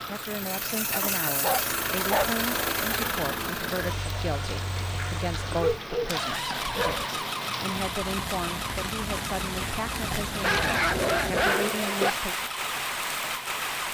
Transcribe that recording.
After an absence of an hour, they returned into court with a verdict of guilty against both the prisoners, and had been informed that he had suddenly packed up his things after reading a newspaper